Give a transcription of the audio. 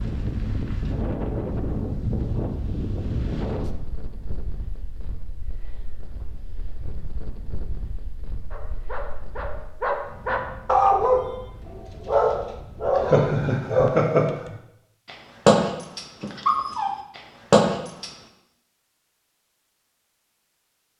(no speech)